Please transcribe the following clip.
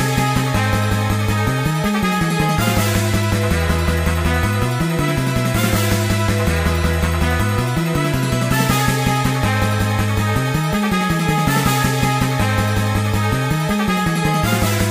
(no speech)